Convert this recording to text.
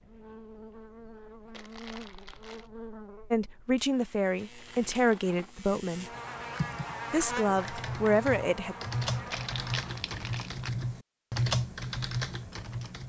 And, reaching the ferry, interrogated the boatman. This glove, wherever it had